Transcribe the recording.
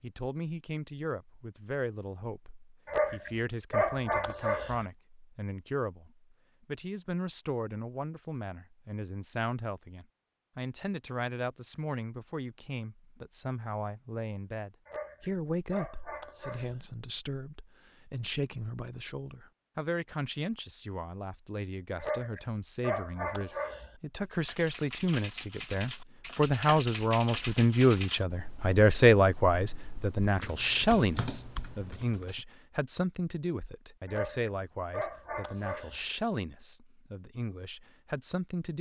He told me he came to Europe with very little hope. He feared his complaint had become chronic and incurable, but he has been restored in a wonderful manner and is in sound health again. I intended to write it out this morning before you came, but somehow I lay in bed. "Here, wake up," said Hansen, disturbed, and shaking her by the shoulder. "How very conscientious you are," laughed Lady Augusta, her tone savoring of rigor. It took her scarcely 2 minutes to get there, for the houses were almost within view of each other. I dare say, likewise, that the natural shelliness of the English had something to do with it.